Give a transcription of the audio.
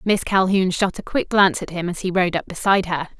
Miss Calhoun shot a quick glance at him as he rode up beside her.